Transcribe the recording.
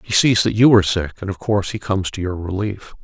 He sees that you are sick, and of course he comes to your relief.